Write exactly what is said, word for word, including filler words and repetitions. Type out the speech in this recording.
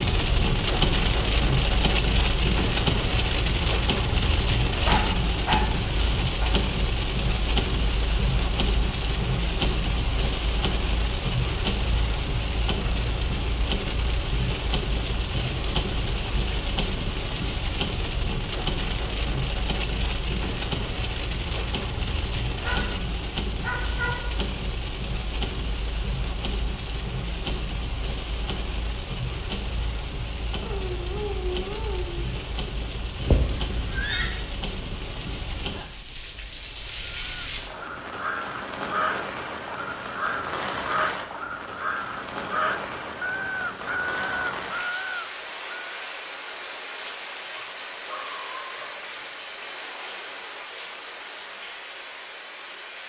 (no speech)